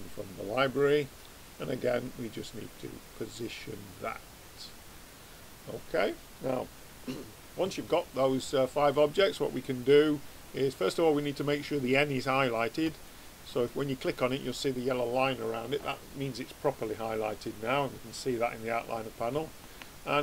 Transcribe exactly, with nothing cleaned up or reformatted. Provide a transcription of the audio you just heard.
from the library, and again we just need to position that. Okay, now once you've got those uh, five objects, what we can do is, first of all, we need to make sure the N is highlighted. So if when you click on it, you'll see the yellow line around it. That means it's properly highlighted now, and we can see that in the outliner panel. And